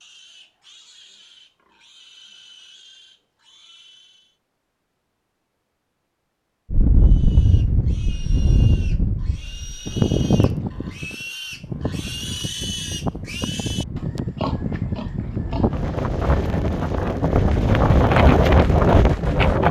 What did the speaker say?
(no speech)